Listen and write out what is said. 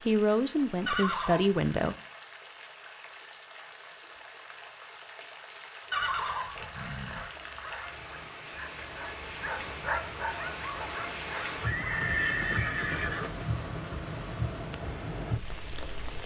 He rose and went to the study window.